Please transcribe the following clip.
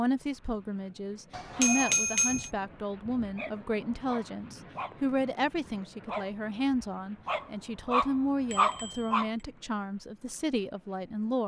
On one of these pilgrimages, he met with a hunchbacked old woman of great intelligence, who read everything she could lay her hands on, and she told him more yet of the romantic charms of the City of Light and Lore.